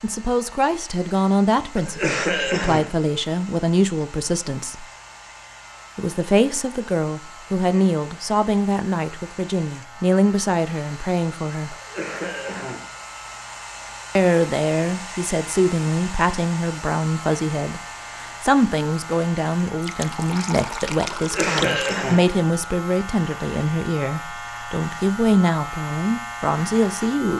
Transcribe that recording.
"Suppose Christ had gone on that principle," replied Felicia with unusual persistence. It was the face of the girl who had kneeled, sobbing that night with Virginia, kneeling beside her and praying for her. There," he said soothingly, patting her brown fuzzy head. "Something's going down the old gentleman's neck that wet his collar," and made him whisper very tenderly in her ear, "Don't give way now, darling. Phronsie will see you."